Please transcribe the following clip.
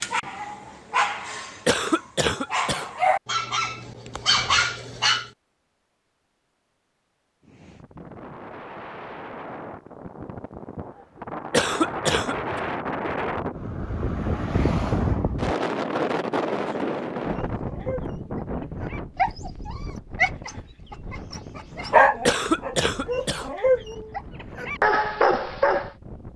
(no speech)